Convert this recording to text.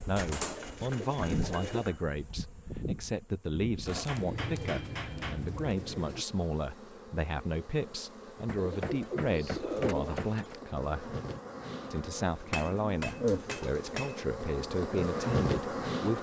No, on vines like other grapes, except that the leaves are somewhat thicker, and the grapes much smaller. They have no pips, and are of a deep red or rather black color. Into South Carolina, where its culture appears to have been attended with